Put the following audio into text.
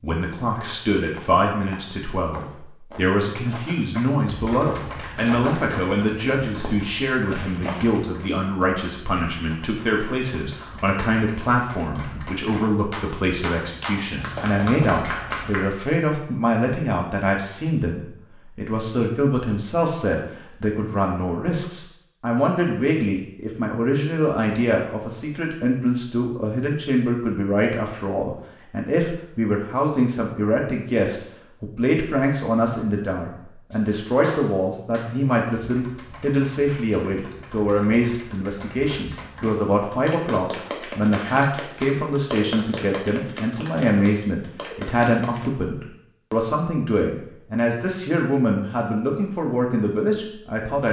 When the clock stood at 5 minutes to 12, there was a confused noise below, and Malefico and the judges who shared with him the guilt of the unrighteous punishment took their places on a kind of platform which overlooked the place of execution. And I made out they were afraid of my letting out that I had seen them. It was Sir Gilbert himself said they could run no risks. I wondered vaguely if my original idea of a secret entrance to a hidden chamber could be right after all, and if we were housing some erratic guest who played pranks on us in the dark and destroyed the walls that he might listen hidden safely away to our amazed investigations. It was about 5 o'clock when the hack came from the station to get them, and to my amazement, it had an occupant. There was something doing, and as this here woman had been looking for work in the village, I thought